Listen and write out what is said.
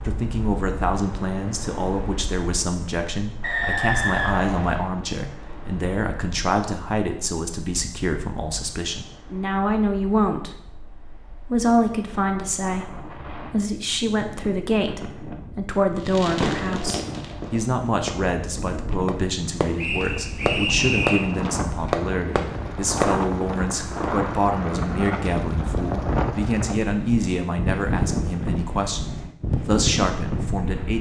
After thinking over 1,000 plans, to all of which there was some objection, I cast my eyes on my armchair, and there I contrived to hide it so as to be secured from all suspicion. "Now I know you won't," was all he could find to say, as she went through the gate, and toward the door of her house. He is not much read despite the prohibition to read his works, which should have given them some popularity. His fellow Lawrence, who at bottom was a mere gabbling fool, began to get uneasy at my never asking him any question. Thus sharpened, formed an